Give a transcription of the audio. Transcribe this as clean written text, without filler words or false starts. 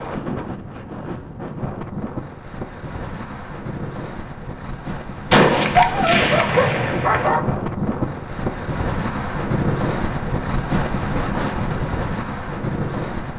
(no speech)